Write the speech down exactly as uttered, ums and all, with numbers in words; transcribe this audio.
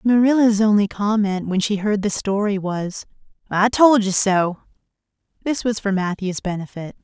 Marilla's only comment when she heard the story was, "I told you so." This was for Matthew's benefit.